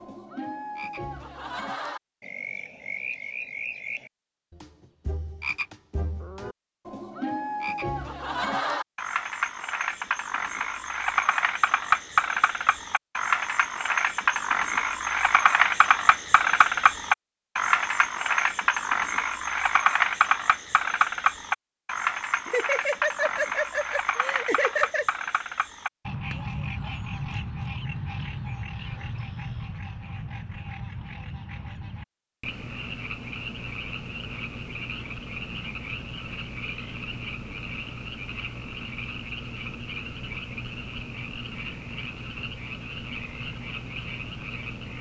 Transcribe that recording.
(no speech)